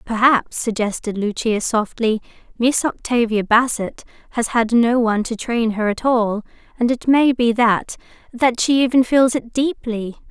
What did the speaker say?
"Perhaps," suggested Lucia softly, "Miss Octavia Bassett has had no one to train her at all, and it may be that she even feels it deeply.